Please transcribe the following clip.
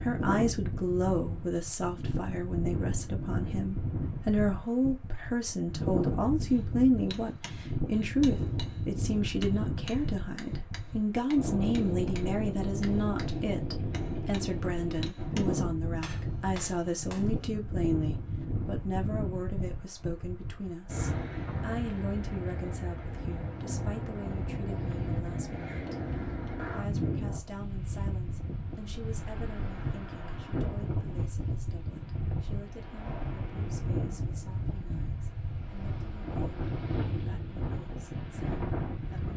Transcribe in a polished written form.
Her eyes would glow with a soft fire when they rested upon him, and her whole person told all too plainly what, in truth, it seemed she did not care to hide. "In God's name, Lady Mary, that is not it," answered Brandon, who was on the rack. "I saw this only too plainly, but never a word of it was spoken between us. I am going to be reconciled with you, despite the way you treated me when last we met." Her eyes were cast down in silence, and she was evidently thinking as she toyed with the lace of his doublet. She looked at him in her blue space with softening eyes, and looked at him again, with her back to his, saying nothing